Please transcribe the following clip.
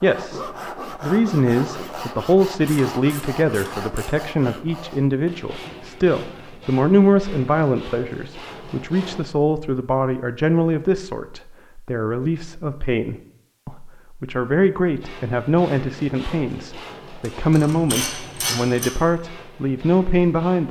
Yes. The reason is that the whole city is leagued together for the protection of each individual. Still, the more numerous and violent pleasures, which reach the soul through the body, are generally of this sort. They are reliefs of pain, which are very great and have no antecedent pains. They come in a moment, and when they depart, leave no pain behind them.